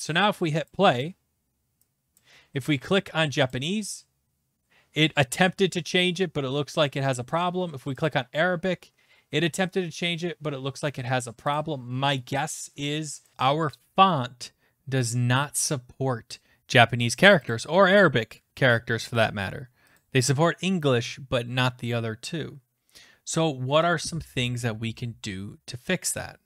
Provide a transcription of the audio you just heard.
So now if we hit play, if we click on Japanese, it attempted to change it, but it looks like it has a problem. If we click on Arabic, it attempted to change it, but it looks like it has a problem. My guess is our font does not support Japanese characters or Arabic characters for that matter. They support English, but not the other two. So what are some things that we can do to fix that?